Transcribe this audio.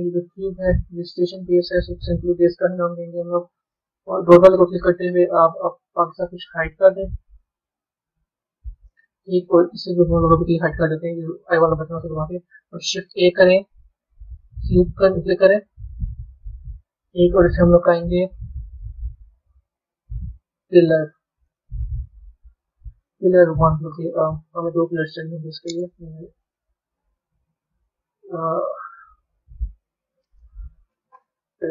जो थीम है registration base है सिंपली बेस का नाम देंगे हम लोग और डॉट वाले को क्लिक करते हुए आप पाकिस्तान कुछ हाइड कर दें ठीक और इसे भी हम लोग हाइड कर देते हैं आई वाला बटन से दबा के और शिफ्ट ए करें क्यूब कर क्लिक करें एक और इसे हम लोग कहेंगे पिलर 1 हमें 2 पिलर चाहिए इसके लिए